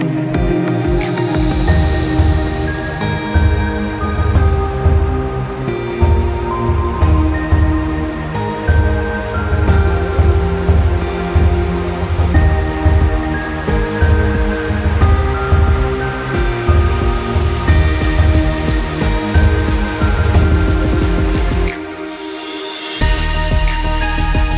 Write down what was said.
(no speech)